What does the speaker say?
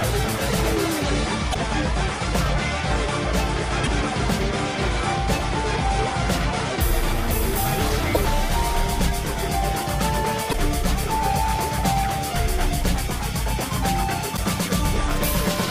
(no speech)